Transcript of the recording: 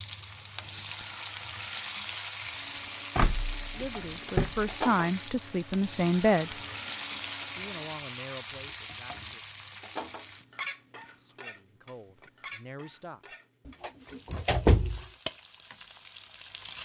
Liberty, for the first time, to sleep in the same bed. Even along a narrow place, it got sweaty and cold, and there we stopped.